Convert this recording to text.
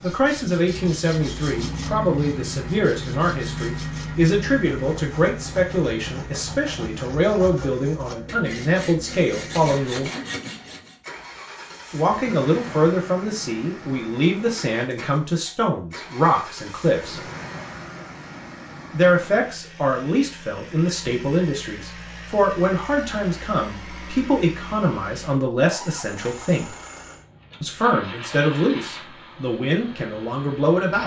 The crisis of 1873, probably the severest in our history, is attributable to great speculation, especially to railroad building on an unexampled scale following the war. Walking a little further from the sea, we leave the sand and come to stones, rocks, and cliffs. Their effects are least felt in the staple industries, for when hard times come, people economize on the less essential thing. It's firm instead of loose. The wind can no longer blow it about.